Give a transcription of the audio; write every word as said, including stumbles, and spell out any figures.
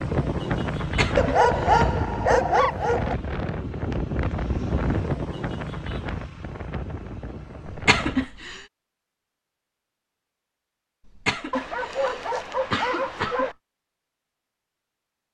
(no speech)